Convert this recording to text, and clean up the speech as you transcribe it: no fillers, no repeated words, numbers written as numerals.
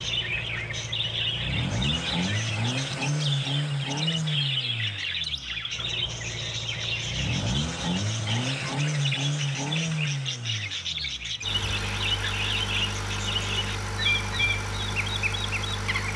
(no speech)